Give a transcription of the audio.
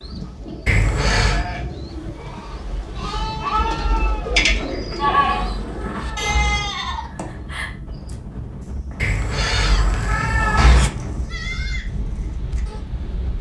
(no speech)